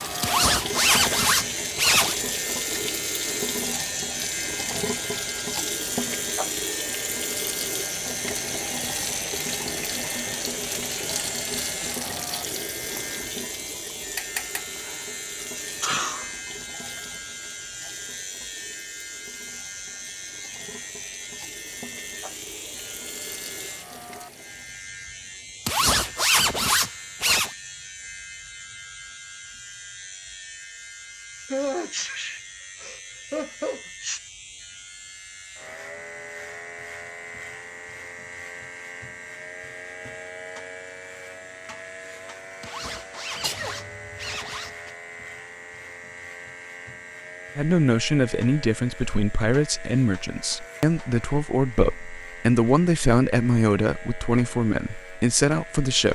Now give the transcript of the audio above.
Had no notion of any difference between pirates and merchants, and the 12-oared boat, and the one they found at Mayoda with 24 men, and set out for the ship.